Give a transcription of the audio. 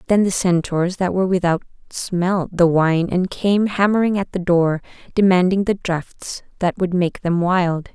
Then the centaurs that were without smelled the wine and came hammering at the door, demanding the draughts that would make them wild.